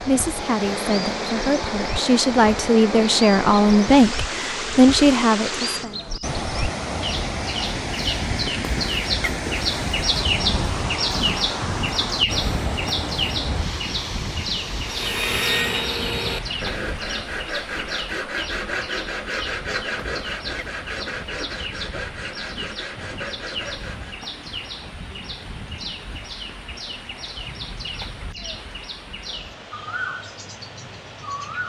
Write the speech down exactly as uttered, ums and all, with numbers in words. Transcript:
Missus Hattie said that for her part, she should like to leave their share all in the bank. Then she'd have it to spend.